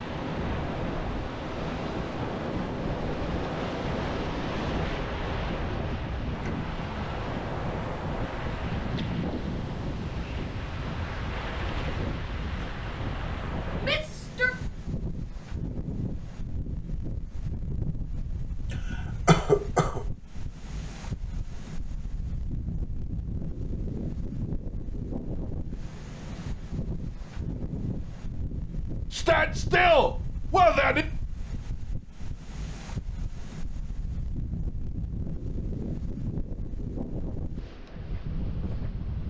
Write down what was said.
Stand still! Well then...